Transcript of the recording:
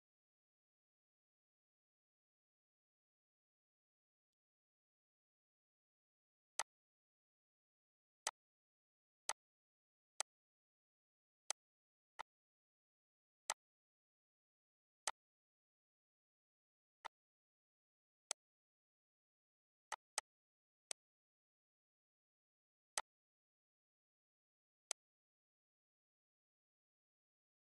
(no speech)